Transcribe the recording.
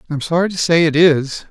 I'm sorry to say it is.